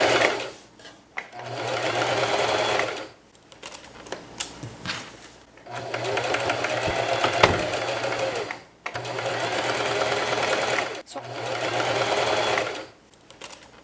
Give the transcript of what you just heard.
(no speech)